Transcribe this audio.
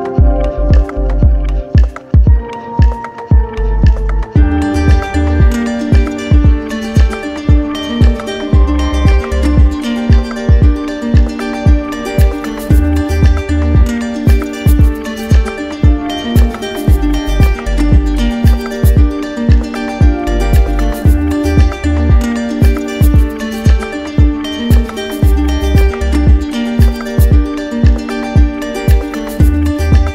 (no speech)